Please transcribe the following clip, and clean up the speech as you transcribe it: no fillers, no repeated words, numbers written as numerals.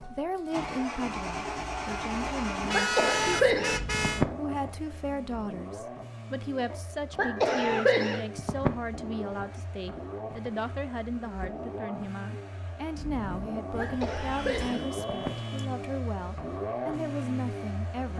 There lived in Padua a gentleman who had 2 fair daughters. But he wept such big tears and begged so hard to be allowed to stay that the doctor hadn't the heart to turn him out. And now he had broken a proud and angry spirit who loved her well, and there was nothing ever